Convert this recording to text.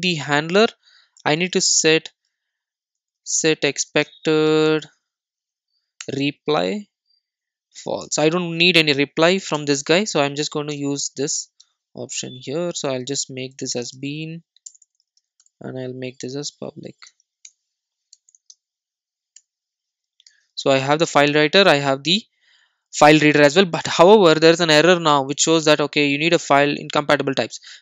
the handler, I need to set expected reply false. I don't need any reply from this guy, so I'm just going to use this option here. So I'll just make this as bean and I'll make this as public. So I have the file writer, I have the file reader as well, but however there is an error now which shows that okay, you need a file incompatible types.